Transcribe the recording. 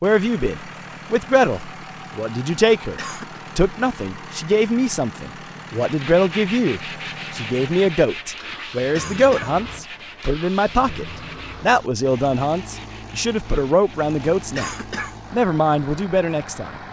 Where have you been? With Gretel. What did you take her? Took nothing. She gave me something. What did Gretel give you? She gave me a goat. Where is the goat, Hans? Put it in my pocket. That was ill done, Hans. You should have put a rope round the goat's neck. Never mind, we'll do better next time.